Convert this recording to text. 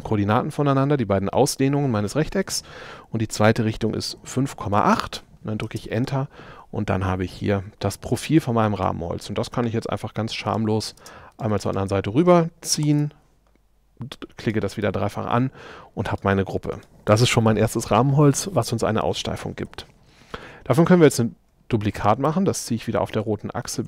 Koordinaten voneinander, die beiden Ausdehnungen meines Rechtecks. Und die zweite Richtung ist 5,8. Dann drücke ich Enter und dann habe ich hier das Profil von meinem Rahmenholz. Und das kann ich jetzt einfach ganz schamlos einmal zur anderen Seite rüberziehen, klicke das wieder dreifach an und habe meine Gruppe. Das ist schon mein erstes Rahmenholz, was uns eine Aussteifung gibt. Davon können wir jetzt ein Duplikat machen. Das ziehe ich wieder auf der roten Achse